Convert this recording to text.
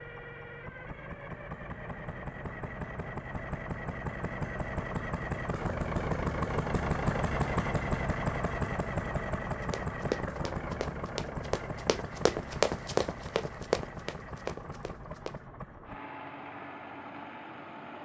(no speech)